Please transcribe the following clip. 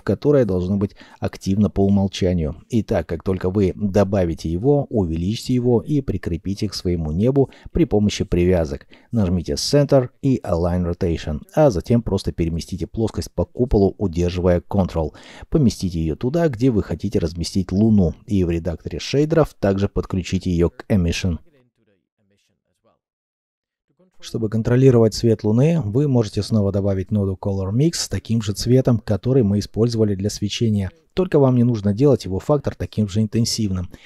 которое должно быть активно по умолчанию. Итак, как только вы добавите его, увеличьте его и прикрепите к своему небу при помощи привязок. Нажмите Center и Align Rotation, а затем просто переместите плоскость по куполу, удерживая Ctrl. Поместите ее туда, где вы хотите разместить Луну, и в редакторе шейдеров также подключите ее к Emission. Чтобы контролировать цвет Луны, вы можете снова добавить ноду Color Mix с таким же цветом, который мы использовали для свечения. Только вам не нужно делать его фактор таким же интенсивным.